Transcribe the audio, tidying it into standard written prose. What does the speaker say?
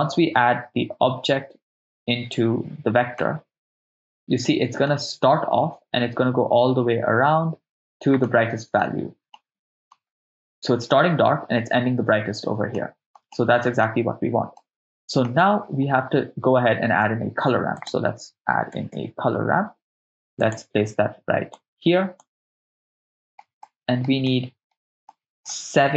once we add the object into the vector, you see it's going to start off and it's going to go all the way around to the brightest value. So it's starting dark and it's ending the brightest over here. So that's exactly what we want. So now we have to go ahead and add in a color ramp. So let's add in a color ramp. Let's place that right here. And we need 7